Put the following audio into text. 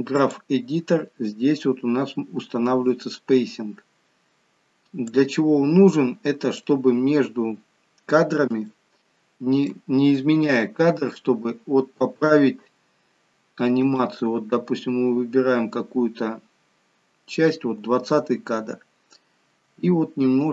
Graph Editor. Здесь вот у нас устанавливается спейсинг. Для чего он нужен? Это чтобы между кадрами, не изменяя кадр, чтобы вот поправить анимацию. Вот, допустим, мы выбираем какую-то часть, вот 20-й кадр. И вот немножко